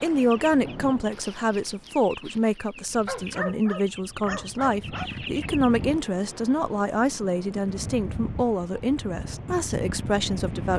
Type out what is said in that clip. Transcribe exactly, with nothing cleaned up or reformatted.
In the organic complex of habits of thought which make up the substance of an individual's conscious life, the economic interest does not lie isolated and distinct from all other interests. Master expressions of devout